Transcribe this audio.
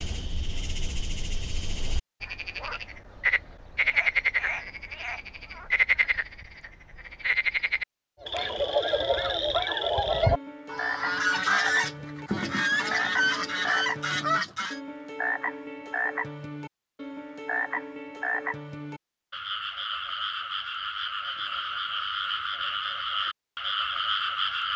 (no speech)